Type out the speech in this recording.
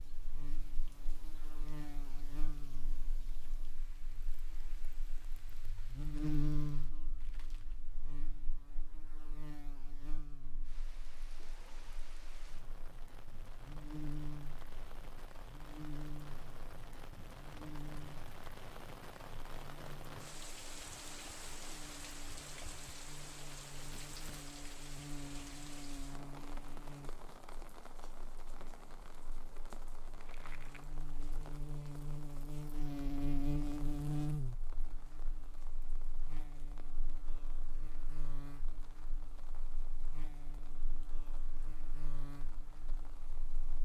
(no speech)